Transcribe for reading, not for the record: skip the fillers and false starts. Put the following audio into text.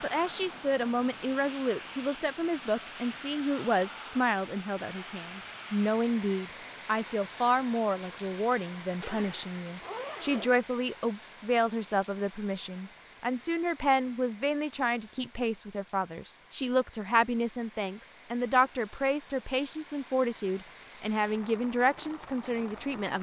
But as she stood a moment irresolute, he looked up from his book, and seeing who it was, smiled and held out his hand. "No, indeed. I feel far more like rewarding than punishing you." She joyfully availed herself of the permission, and soon her pen was vainly trying to keep pace with her father's. She looked her happiness and thanks, and the doctor praised her patience and fortitude, and having given directions concerning the treatment of